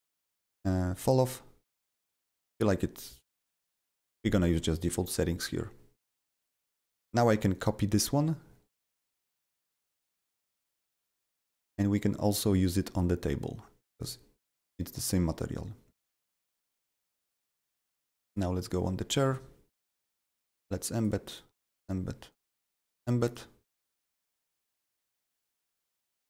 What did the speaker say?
fall off. I feel like we're gonna use just default settings here. Now I can copy this one. And we can also use it on the table, because it's the same material. Now let's go on the chair. Let's embed, embed, embed.